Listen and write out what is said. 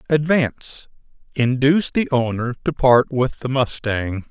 Advance. Induce the owner to part with the Mustang.